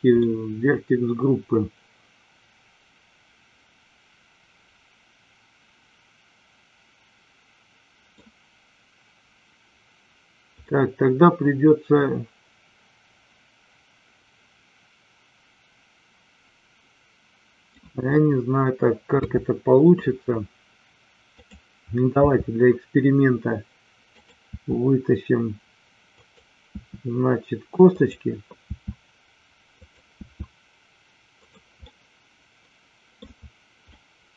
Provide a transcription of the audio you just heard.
вертекс группы. Так, тогда придется я не знаю, так как это получится. Ну, давайте для эксперимента вытащим, значит, косточки.